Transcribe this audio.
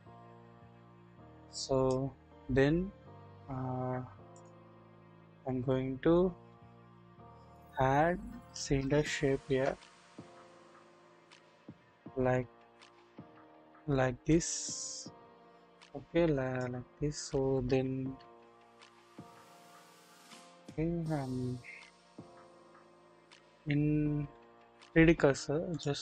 So then I'm going to add cylinder shape here, like this. Okay, like this. So then okay, in 3D cursor, just